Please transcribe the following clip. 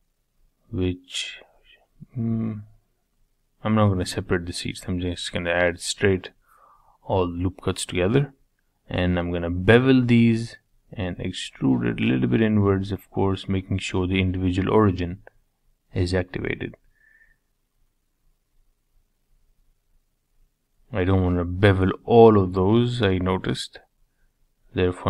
which I'm not going to separate the seats. I'm just going to add straight all loop cuts together, and I'm going to bevel these and extrude it a little bit inwards, of course, making sure the individual origin is activated. I don't want to bevel all of those, I noticed. Therefore